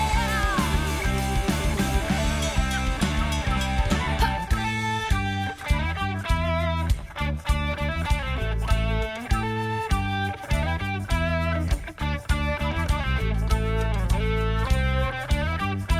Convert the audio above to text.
(no speech)